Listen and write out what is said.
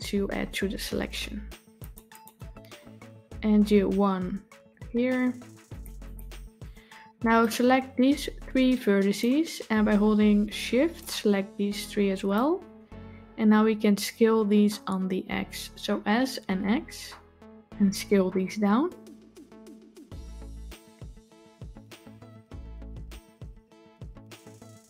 to add to the selection. And do one here. Now select these 3 vertices, and by holding Shift, select these 3 as well. And now we can scale these on the X. So S and X, and scale these down.